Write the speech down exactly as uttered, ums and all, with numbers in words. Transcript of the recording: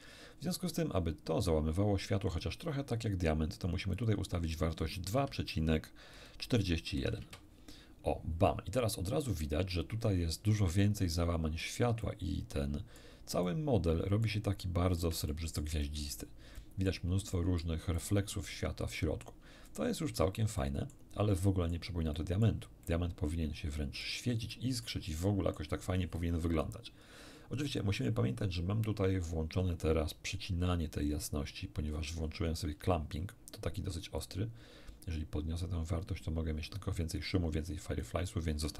W związku z tym, aby to załamywało światło chociaż trochę tak jak diament, to musimy tutaj ustawić wartość dwa przecinek czterdzieści jeden. O, bam! I teraz od razu widać, że tutaj jest dużo więcej załamań światła i ten cały model robi się taki bardzo srebrzysto-gwiaździsty. Widać mnóstwo różnych refleksów światła w środku. To jest już całkiem fajne, ale w ogóle nie przypomina to diamentu. Diament powinien się wręcz świecić, iskrzyć i w ogóle jakoś tak fajnie powinien wyglądać. Oczywiście musimy pamiętać, że mam tutaj włączone teraz przecinanie tej jasności, ponieważ włączyłem sobie clamping, to taki dosyć ostry. Jeżeli podniosę tę wartość, to mogę mieć tylko więcej szumu, więcej firefliesów, więc zostawię